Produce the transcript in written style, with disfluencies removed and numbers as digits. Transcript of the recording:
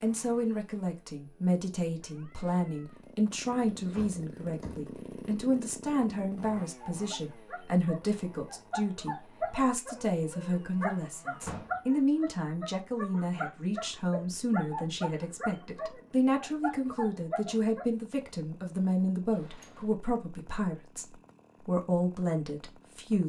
And so in recollecting, meditating, planning, and trying to reason correctly, and to understand her embarrassed position and her difficult duty, passed the days of her convalescence. In the meantime, Jacquelina had reached home sooner than she had expected. They naturally concluded that you had been the victim of the men in the boat, who were probably pirates. Were all blended, few